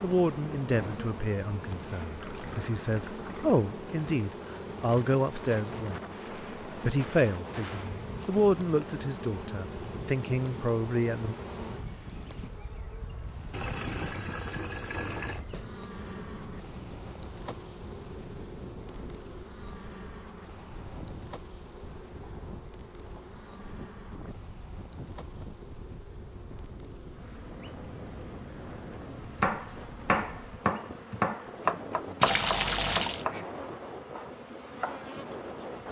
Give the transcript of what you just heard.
The warden endeavoured to appear unconcerned, as he said, "Oh, indeed, I'll go upstairs at once." But he failed signally. The warden looked at his daughter, thinking probably at the